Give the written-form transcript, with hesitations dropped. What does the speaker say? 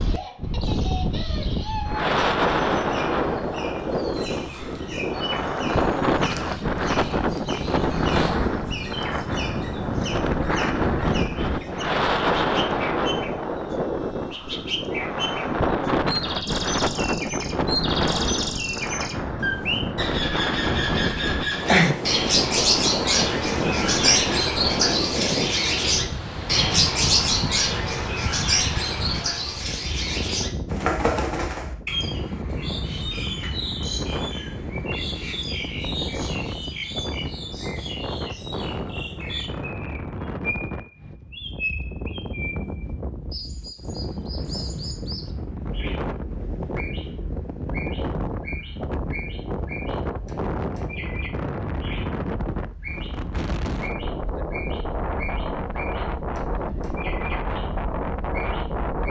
(no speech)